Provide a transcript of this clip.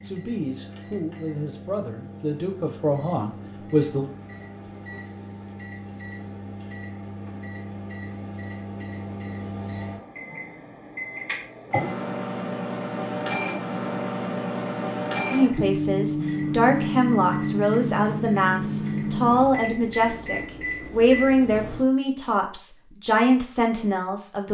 Soubise, who, with his brother, the Duke of Rohan, was the many places, dark hemlocks rose out of the mass, tall and majestic, wavering their plumy tops, giant sentinels of the